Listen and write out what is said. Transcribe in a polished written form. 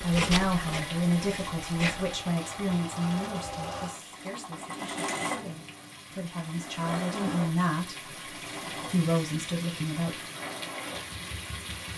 I was now, however, in a difficulty with which my experience in the other state was scarcely sufficient. Good heavens, child, I didn't mean that. He rose and stood looking about.